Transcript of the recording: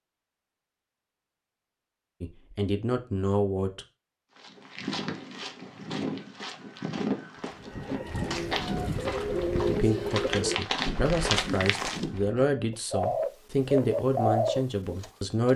and did not know what pink courteously. Rather surprised, the lawyer did so, thinking the old man changeable was not